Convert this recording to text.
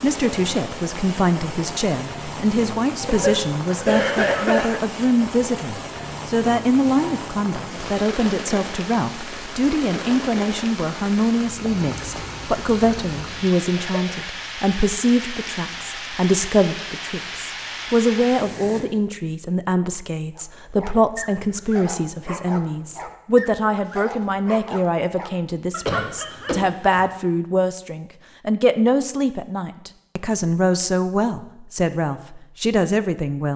Mr. Touchette was confined to his chair, and his wife's position was that of rather a grim visitor, so that in the line of conduct that opened itself to Ralph, duty and inclination were harmoniously mixed. But Corvetto, who was enchanted, and perceived the tracks, and discovered the tricks, was aware of all the intrigues and the ambuscades, the plots and conspiracies of his enemies. Would that I had broken my neck ere I ever came to this place, to have bad food, worse drink, and get no sleep at night. My cousin rows so well, said Ralph. She does everything well.